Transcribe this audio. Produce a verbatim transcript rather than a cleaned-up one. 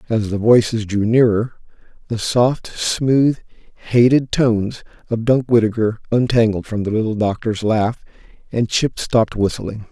As the voices drew nearer, the soft, smooth, hated tones of Dunk Whitaker untangled from the little doctor's laugh, and Chip stopped whistling.